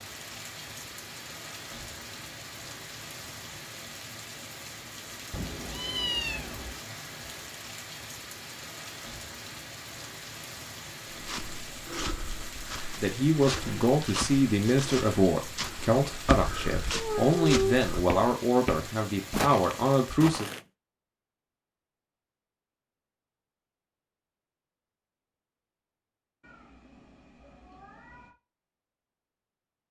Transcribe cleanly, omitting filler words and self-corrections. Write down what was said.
That he was going to see the Minister of War, Count Arakchev. Only then will our order have the power unobtrusive.